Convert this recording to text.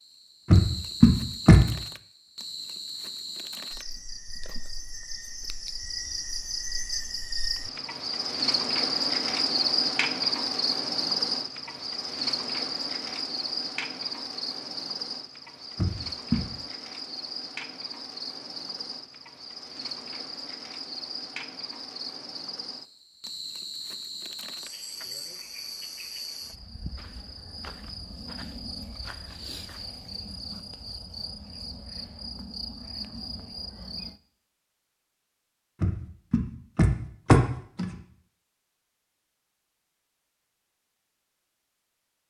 (no speech)